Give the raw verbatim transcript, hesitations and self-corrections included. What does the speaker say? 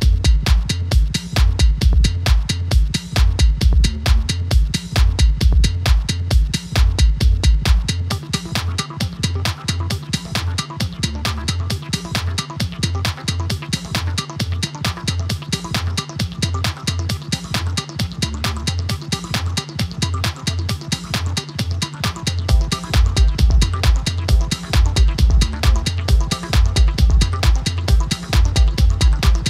(no speech)